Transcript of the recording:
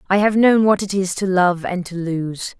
I have known what it is to love and to lose.